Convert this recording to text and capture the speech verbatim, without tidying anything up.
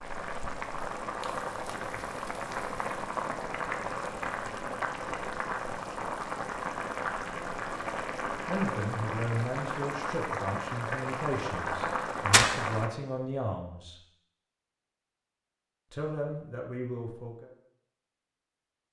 Lincoln had learned manual strip function communications and method writing on the arms. Tell them that we will forego.